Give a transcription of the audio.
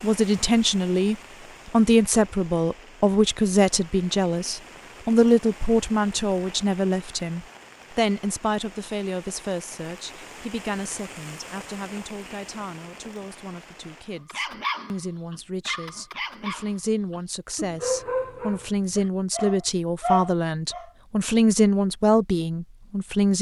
Was it intentionally? On the inseparable, of which Cosette had been jealous? On the little portmanteau which never left him? Then, in spite of the failure of his first search, he began a second, after having told Gaetano to roast one of the 2 kids. One flings in one's riches, one flings in one's success, one flings in one's liberty or fatherland, one flings in one's well-being, one flings